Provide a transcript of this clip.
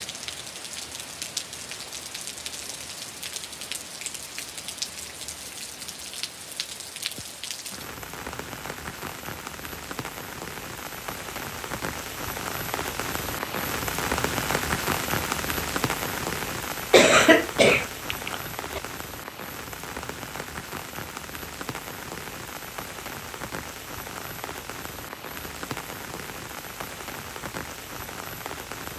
(no speech)